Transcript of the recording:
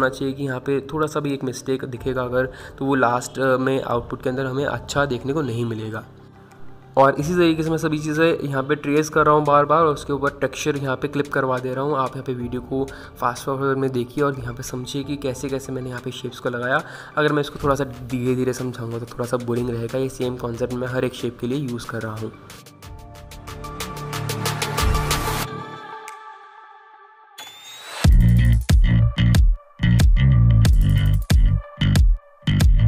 चाहिए कि यहाँ पे थोड़ा सा भी एक मिस्टेक दिखेगा अगर, तो वो लास्ट में आउटपुट के अंदर हमें अच्छा देखने को नहीं मिलेगा। और इसी तरीके से मैं सभी चीज़ें यहाँ पे ट्रेस कर रहा हूँ बार बार, और उसके ऊपर टेक्सचर यहाँ पे क्लिप करवा दे रहा हूँ। आप यहाँ पे वीडियो को फास्ट फॉरवर्ड में देखिए और यहाँ पे समझिए कि कैसे कैसे मैंने यहाँ पे शेप्स को लगाया। अगर मैं इसको थोड़ा सा धीरे धीरे समझाऊँगा तो थोड़ा सा बोरिंग रहेगा। ये सेम कॉन्सेप्ट मैं हर एक शेप के लिए यूज़ कर रहा हूँ।